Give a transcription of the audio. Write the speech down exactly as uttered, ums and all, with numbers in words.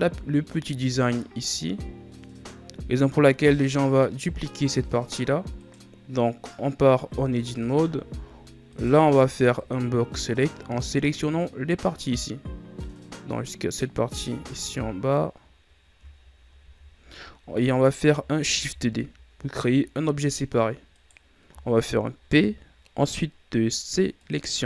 le petit design ici. Raison pour laquelle déjà on va dupliquer cette partie là. Donc on part en edit mode. Là on va faire un box select en sélectionnant les parties ici. Donc jusqu'à cette partie ici en bas. Et on va faire un shift D pour créer un objet séparé. On va faire un P, ensuite de sélection.